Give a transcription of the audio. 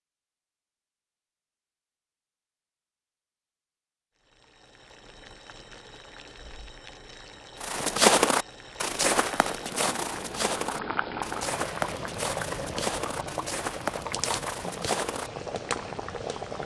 (no speech)